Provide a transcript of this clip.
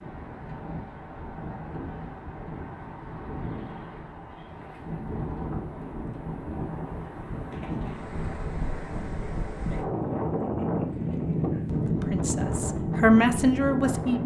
Princess. Her messenger was eaten